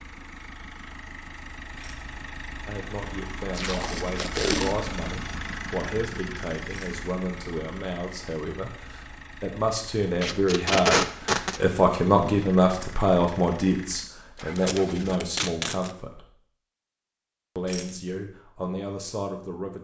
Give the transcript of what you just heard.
I have not yet found out the way to authorise money. What has been taken has run into our mouths, however. It must turn out very hard if I cannot get enough to pay off my debts, and that will be no small comfort. Lands you on the other side of the river